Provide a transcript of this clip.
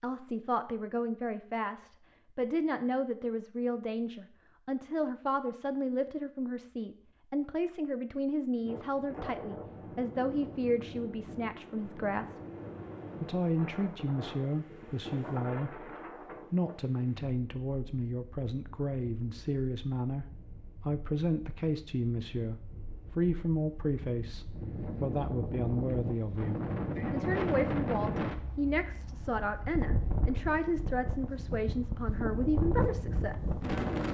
Elsie thought they were going very fast, but did not know that there was real danger, until her father suddenly lifted her from her seat, and placing her between his knees, held her tightly, as though he feared she would be snatched from his grasp. "But I entreat you, monsieur," pursued Lora, "not to maintain towards me your present grave and serious manner. I present the case to you, monsieur, free from all preface, for that would be unworthy of you." And turning away from Walt, he next sought out Enna, and tried his threats and persuasions upon her with even better success.